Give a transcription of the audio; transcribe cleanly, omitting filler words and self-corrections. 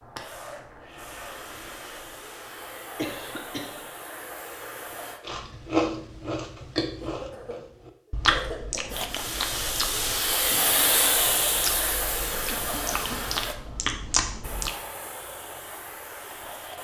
(no speech)